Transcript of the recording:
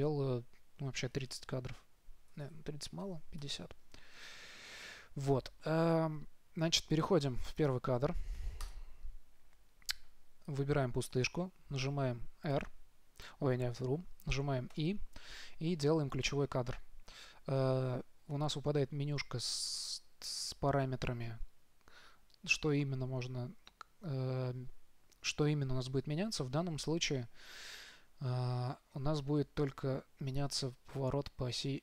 вообще 30 кадров. 30 мало, 50. Вот. Значит, переходим в первый кадр. Выбираем пустышку, нажимаем R. Ой, не вру. Нажимаем I и делаем ключевой кадр. У нас выпадает менюшка с параметрами, что именно у нас будет меняться. В данном случае у нас будет только меняться поворот по оси